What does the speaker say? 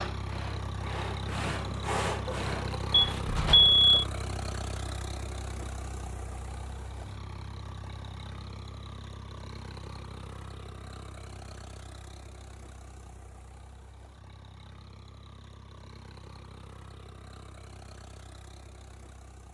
(no speech)